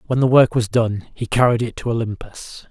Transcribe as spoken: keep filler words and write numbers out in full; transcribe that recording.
When the work was done, he carried it to Olympus.